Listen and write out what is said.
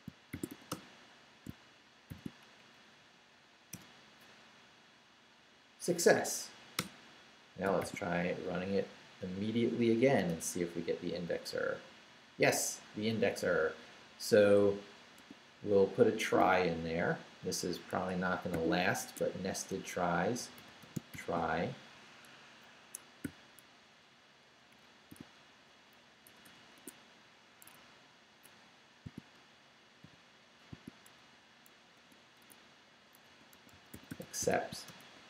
Success. Now let's try running it immediately again and see if we get the index error. Yes, the index error. So we'll put a try in there. This is probably not going to last, but nested tries. Try. Accept.